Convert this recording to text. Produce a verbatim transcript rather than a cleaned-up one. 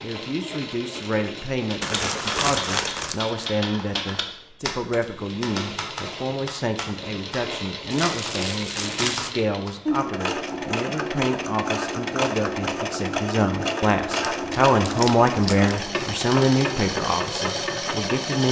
We refuse to reduce the rate of payment of this depositor, notwithstanding that the Typographical Union had formally sanctioned a reduction, and notwithstanding that the reduced scale was operative in every printing office in Philadelphia except his own. Last, how unhomelike and barren are some of the newspaper offices. We'll get the